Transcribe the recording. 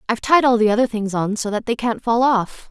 I've tied all the other things on so that they can't fall off.